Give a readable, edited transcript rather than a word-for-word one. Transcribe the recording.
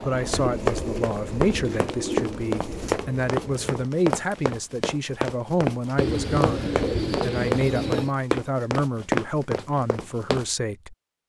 but I saw it as the law of nature that this should be, and that it was for the maid's happiness that she should have a home when I was gone, and I made up my mind without a murmur to help it on for her sake.